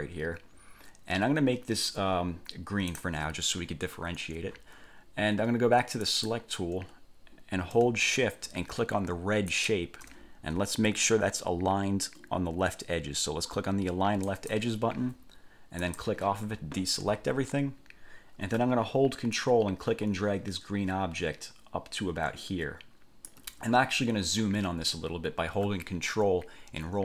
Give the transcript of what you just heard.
right here. And I'm going to make this green for now, just so we can differentiate it. And I'm going to go back to the select tool and hold shift and click on the red shape. And let's make sure that's aligned on the left edges. So let's click on the align left edges button and then click off of it, deselect everything. And then I'm going to hold control and click and drag this green object up to about here. I'm actually going to zoom in on this a little bit by holding control and roll